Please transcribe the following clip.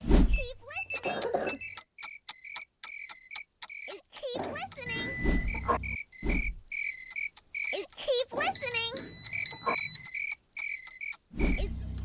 Keep listening. Keep listening. Keep listening.